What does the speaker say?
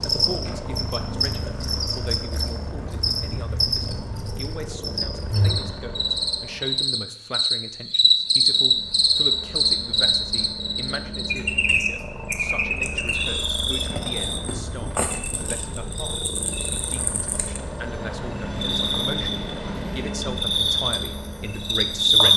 At the Falls, given by his regiment, although he was more courted than any other officer, he always sought out the plainest girls and showed them the most flattering attentions. Beautiful, full of Celtic vivacity, imaginative, eager, such a nature as hers, which at the end was stark, and left her heart to be deeply touched, and unless all her feelings of emotion, give itself up entirely in the great surrender.